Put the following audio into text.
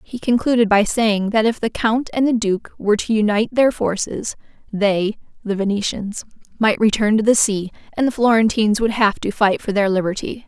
He concluded by saying that if the Count and the Duke were to unite their forces, they, the Venetians, might return to the sea, and the Florentines would have to fight for their liberty.